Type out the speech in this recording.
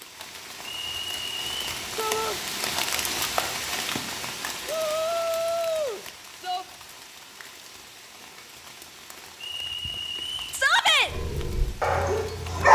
(no speech)